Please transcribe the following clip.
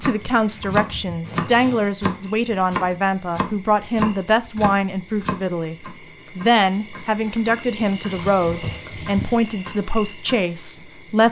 To the count's directions, Danglars was waited on by Vampa, who brought him the best wine and fruits of Italy. Then, having conducted him to the road, and pointed to the post chaise, left M.